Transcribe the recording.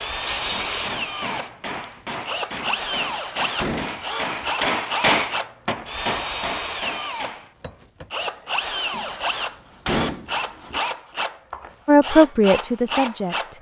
Or appropriate to the subject.